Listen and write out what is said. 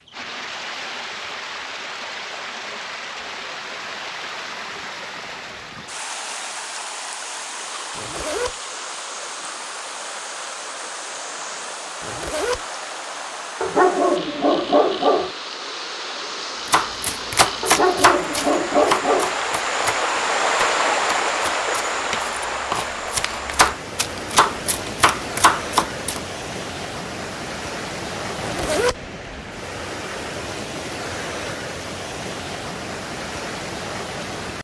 (no speech)